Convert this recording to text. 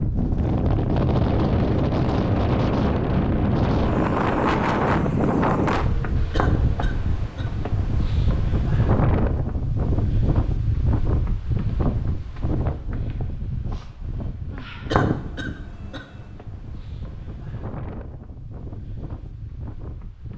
(no speech)